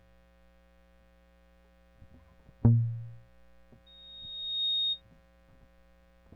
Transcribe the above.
(no speech)